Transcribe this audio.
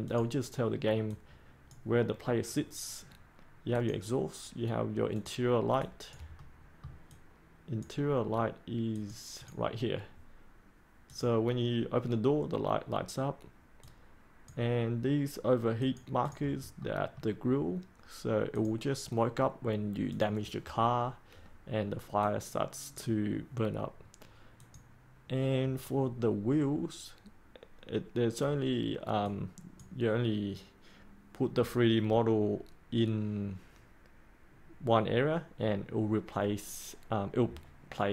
I'll just tell the game where the player sits. You have your exhaust, you have your interior light. Interior light is right here. So when you open the door, the light lights up. And these overheat markers, they're at the grill, so it will just smoke up when you damage your car and the fire starts to burn up. And for the wheels, there's only you only put the 3D model in one area and it will replace